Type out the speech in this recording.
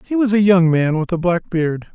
He was a young man with a black beard.